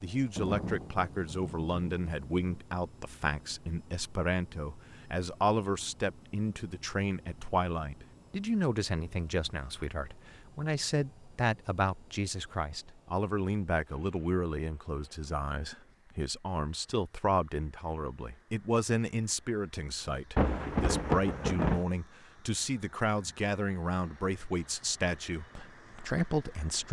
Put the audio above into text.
The huge electric placards over London had winked out the facts in Esperanto as Oliver stepped into the train at twilight. Did you notice anything just now, sweetheart, when I said that about Jesus Christ? Oliver leaned back a little wearily and closed his eyes. His arms still throbbed intolerably. It was an inspiriting sight, this bright June morning, to see the crowds gathering around Braithwaite's statue. Trampled and